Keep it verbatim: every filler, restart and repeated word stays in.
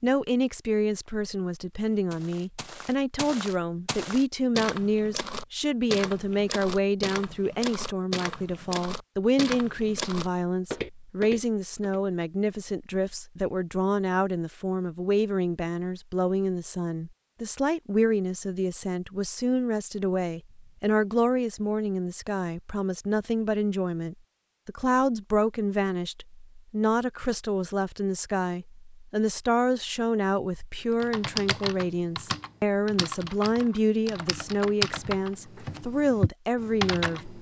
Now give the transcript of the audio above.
No inexperienced person was depending on me, and I told Jerome that we two mountaineers should be able to make our way down through any storm likely to fall. The wind increased in violence, raising the snow in magnificent drifts that were drawn out in the form of wavering banners blowing in the sun. The slight weariness of the ascent was soon rested away, and our glorious morning in the sky promised nothing but enjoyment. The clouds broke and vanished, not a crystal was left in the sky, and the stars shone out with pure and tranquil radiance. The air and the sublime beauty of the snowy expanse thrilled every nerve,